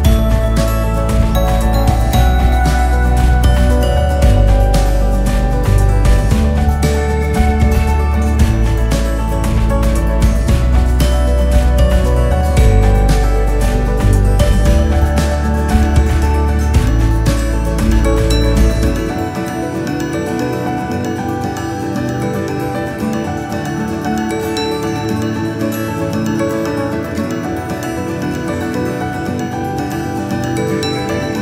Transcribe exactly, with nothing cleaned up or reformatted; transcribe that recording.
(no speech)